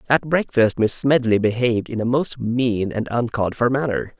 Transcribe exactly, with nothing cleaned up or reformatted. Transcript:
At breakfast, Miss Smedley behaved in a most mean and uncalled for manner.